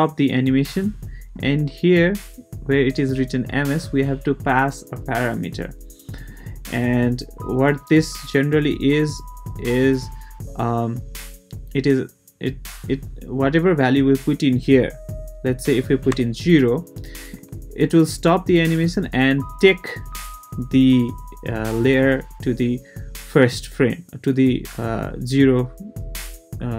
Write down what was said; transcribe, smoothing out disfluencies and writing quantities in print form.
of the animation, and here where it is written ms, we have to pass a parameter. And what this generally is whatever value we put in here, let's say if we put in 0, it will stop the animation and take the layer to the first frame, to the 0